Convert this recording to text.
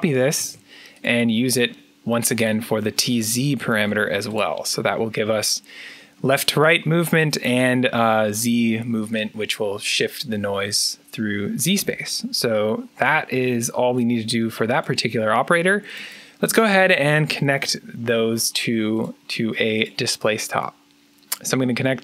copy this and use it once again for the TZ parameter as well. So that will give us left to right movement and Z movement, which will shift the noise through Z space. So that is all we need to do for that particular operator. Let's go ahead and connect those two to a display stop. So I'm going to connect